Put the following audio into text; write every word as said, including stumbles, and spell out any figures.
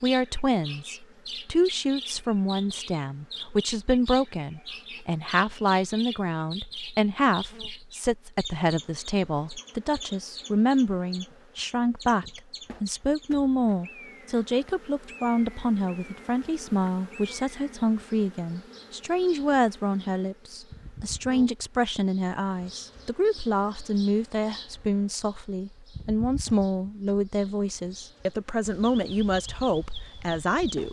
We are twins, two shoots from one stem, which has been broken, and half lies in the ground, and half sits at the head of this table. The Duchess, remembering, shrank back, and spoke no more, till Jacob looked round upon her with a friendly smile, which set her tongue free again. Strange words were on her lips, a strange expression in her eyes. The group laughed and moved their spoons softly, and once more lowered their voices. At the present moment you must hope, as I do,